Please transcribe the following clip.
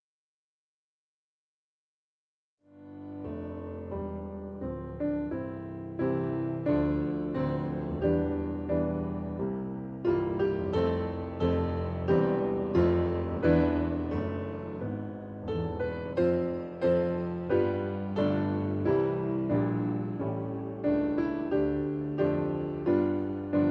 (no speech)